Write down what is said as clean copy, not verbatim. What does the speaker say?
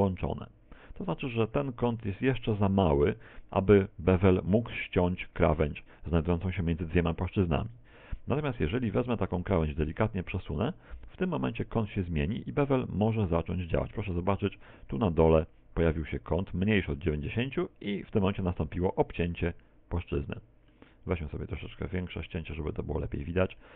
połączone. To znaczy, że ten kąt jest jeszcze za mały, aby bevel mógł ściąć krawędź znajdującą się między dwiema płaszczyznami. Natomiast jeżeli wezmę taką krawędź, delikatnie przesunę, w tym momencie kąt się zmieni i bevel może zacząć działać. Proszę zobaczyć, tu na dole pojawił się kąt mniejszy od 90 i w tym momencie nastąpiło obcięcie płaszczyzny. Weźmy sobie troszeczkę większe ścięcie, żeby to było lepiej widać.